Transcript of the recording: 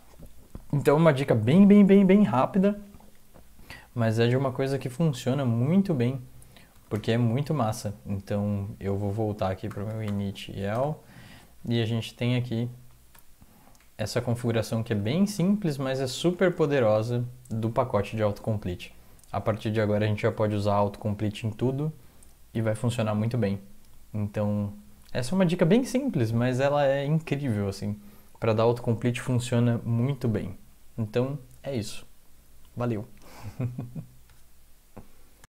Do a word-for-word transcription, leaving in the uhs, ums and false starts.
Então, uma dica bem, bem, bem, bem rápida, mas é de uma coisa que funciona muito bem, porque é muito massa. Então, eu vou voltar aqui para o meu init I L e a gente tem aqui essa configuração que é bem simples, mas é super poderosa do pacote de autocomplete. A partir de agora, a gente já pode usar autocomplete em tudo e vai funcionar muito bem. Então, essa é uma dica bem simples, mas ela é incrível, assim. Para dar autocomplete funciona muito bem. Então, é isso. Valeu!